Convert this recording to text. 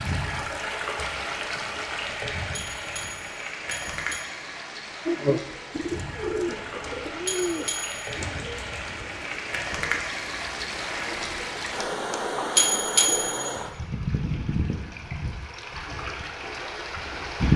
(no speech)